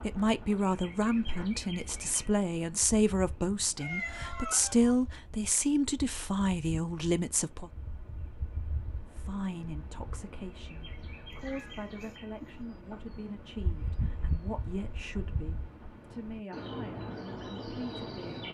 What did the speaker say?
It might be rather rampant in its display and savour of boasting, but still they seem to defy the old limits of fine intoxication, caused by the recollection of what had been achieved and what yet should be. To me, a higher and a completer being